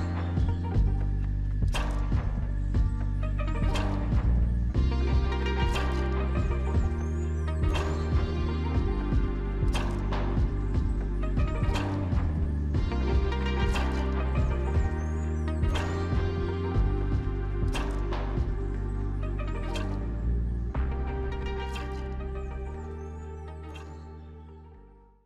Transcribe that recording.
(no speech)